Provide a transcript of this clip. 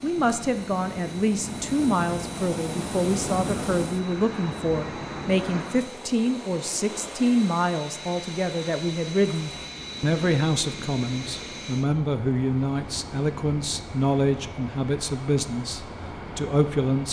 We must have gone at least 2 miles further before we saw the herd we were looking for, making 15 or 16 miles altogether that we had ridden. In every House of Commons, a member who unites eloquence, knowledge and habits of business to opulence